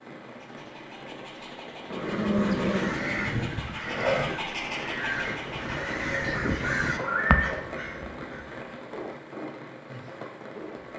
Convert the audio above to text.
(no speech)